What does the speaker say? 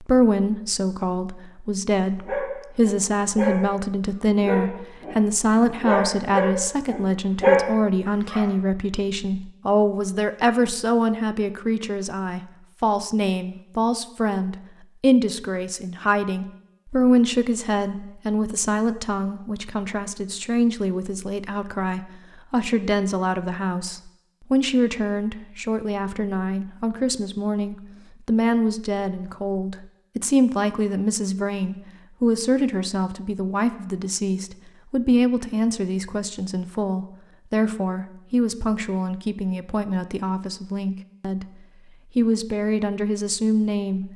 Berwin, so called, was dead. His assassin had melted into thin air, and the silent house had added a second legend to its already uncanny reputation. Oh, was there ever so unhappy a creature as I? False name, false friend, in disgrace, in hiding. Berwin shook his head, and with a silent tongue, which contrasted strangely with his late outcry, ushered Denzel out of the house. When she returned, shortly after 9, on Christmas morning, the man was dead and cold. It seemed likely that Mrs. Vrain, who asserted herself to be the wife of the deceased, would be able to answer these questions in full. Therefore, he was punctual in keeping the appointment at the office of Link. He was buried under his assumed name,